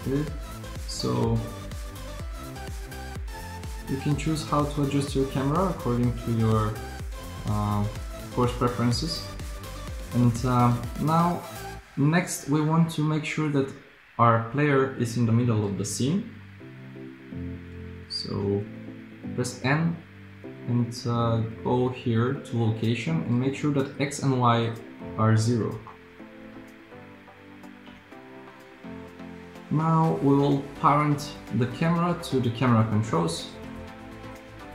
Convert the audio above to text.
So you can choose how to adjust your camera according to your course preferences. And now next we want to make sure that our player is in the middle of the scene. So press N and go here to location and make sure that X and Y are 0. Now we will parent the camera to the camera controls.